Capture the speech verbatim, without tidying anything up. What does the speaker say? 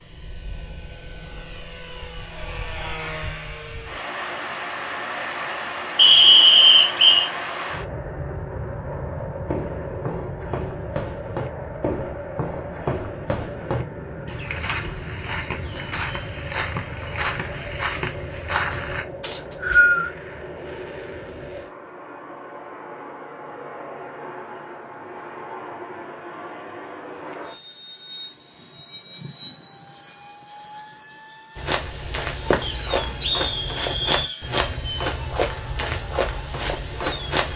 (no speech)